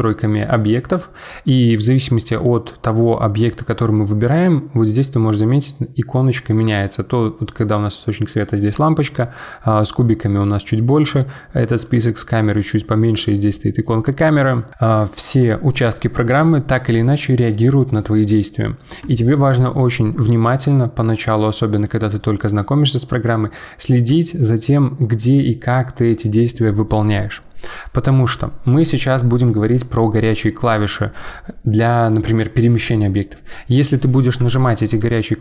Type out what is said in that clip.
настройками объектов, и в зависимости от того объекта, который мы выбираем, вот здесь ты можешь заметить, иконочка меняется. То вот когда у нас источник света, здесь лампочка, с кубиками у нас чуть больше, этот список с камерой чуть поменьше, и здесь стоит иконка камеры. Все участки программы так или иначе реагируют на твои действия, и тебе важно очень внимательно поначалу, особенно когда ты только знакомишься с программой, следить за тем, где и как ты эти действия выполняешь. Потому что мы сейчас будем говорить про горячие клавиши для, например, перемещения объектов. Если ты будешь нажимать эти горячие